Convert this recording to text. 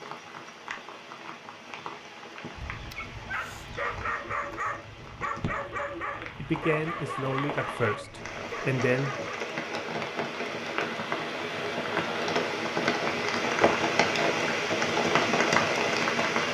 It began slowly at first, and then